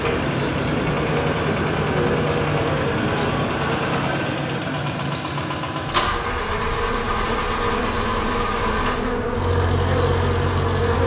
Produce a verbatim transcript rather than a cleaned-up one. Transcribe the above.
(no speech)